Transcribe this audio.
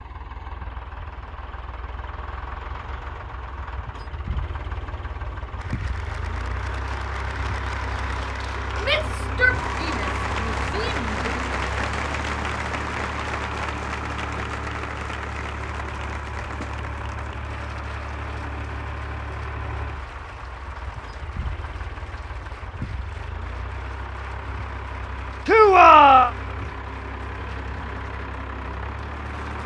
(no speech)